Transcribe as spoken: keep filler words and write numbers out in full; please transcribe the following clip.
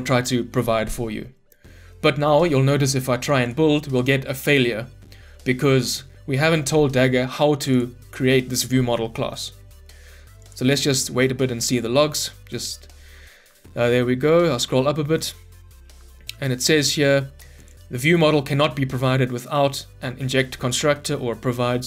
try to provide for you. But now you'll notice if I try and build, we'll get a failure because we haven't told Dagger how to create this view model class. So let's just wait a bit and see the logs. Just uh, there we go. I'll scroll up a bit, and it says here the view model cannot be provided without an inject constructor or provide